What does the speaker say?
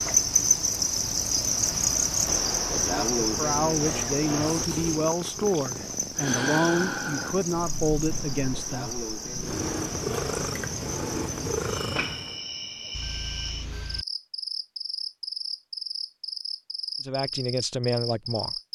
Prow which they know to be well stored, and alone you could not hold it against them. Of acting against a man like Monk.